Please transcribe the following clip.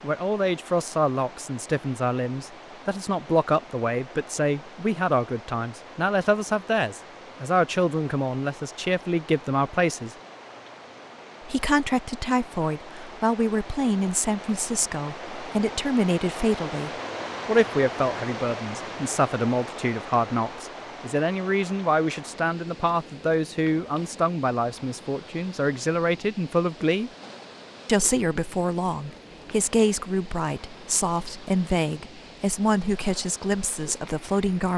Where old age frosts our locks and stiffens our limbs, let us not block up the way, but say, we had our good times, now let others have theirs. As our children come on, let us cheerfully give them our places. He contracted typhoid while we were playing in San Francisco, and it terminated fatally. What if we have felt heavy burdens and suffered a multitude of hard knocks? Is there any reason why we should stand in the path of those who, unstung by life's misfortunes, are exhilarated and full of glee? Shall see her before long. His gaze grew bright, soft, and vague, as one who catches glimpses of the floating garment